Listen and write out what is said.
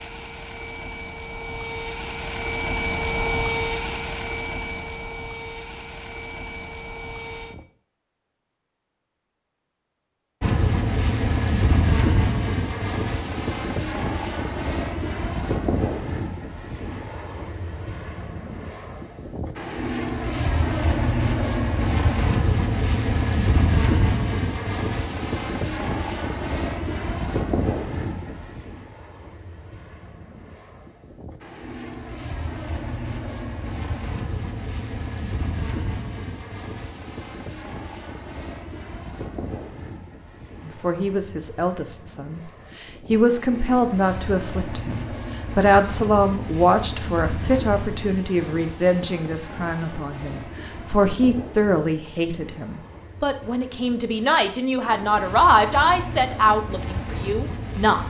For he was his eldest son, he was compelled not to afflict him. But Absalom watched for a fit opportunity of revenging this crime upon him, for he thoroughly hated him. But when it came to be night, and you had not arrived, I set out looking for you. None.